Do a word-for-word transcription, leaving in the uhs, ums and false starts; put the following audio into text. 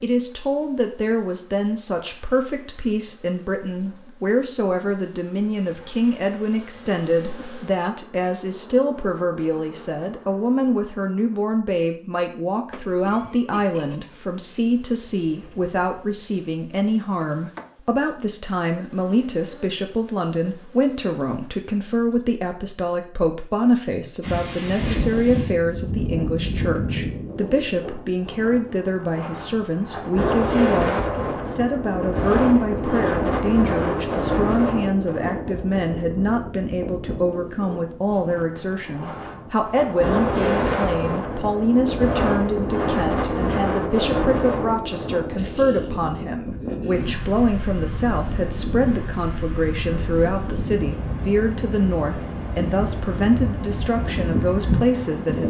It is told that there was then such perfect peace in Britain wheresoever the dominion of King Edwin extended, that, as is still proverbially said, a woman with her new born babe might walk throughout the island from sea to sea without receiving any harm. About this time Mellitus, Bishop of London, went to Rome to confer with the apostolic Pope Boniface about the necessary affairs of the English Church. The bishop, being carried thither by his servants, weak as he was, set about averting by prayer the danger which the strong hands of active men had not been able to overcome with all their exertions. How Edwin being slain, Paulinus returned into Kent and had the bishopric of Rochester conferred upon him, which, blowing from the south, had spread the conflagration throughout the city, veered to the north, and thus prevented the destruction of those places that had